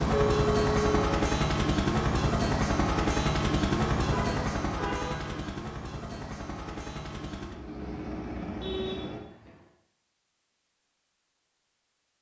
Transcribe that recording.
(no speech)